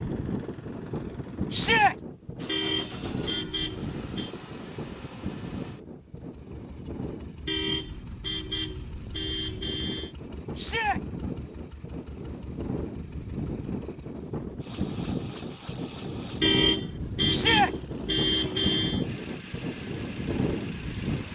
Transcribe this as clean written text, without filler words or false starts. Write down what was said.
Shit! Shit! Shit!